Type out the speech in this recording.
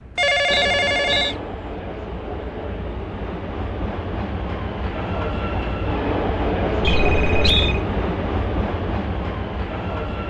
(no speech)